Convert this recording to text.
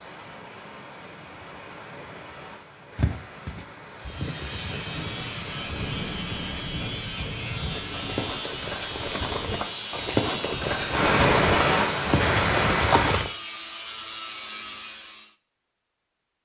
(no speech)